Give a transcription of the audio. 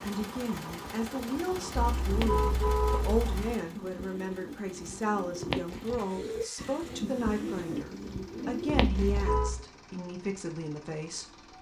And again, as the wheel stopped moving, the old man, who had remembered Crazy Sal as a young girl, spoke to the knife grinder. Again, he asked, "You mean fixedly in the face?"